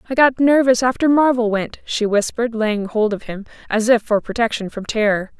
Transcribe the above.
"I got nervous after Marvel went," she whispered, laying hold of him, as if for protection from terror.